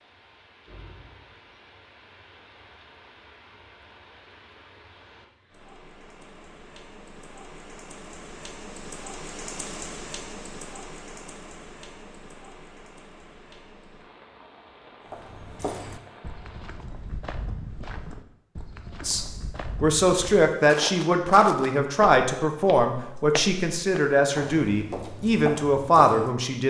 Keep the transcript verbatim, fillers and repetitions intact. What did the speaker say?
were so strict that she would probably have tried to perform what she considered as her duty, even to a father whom she did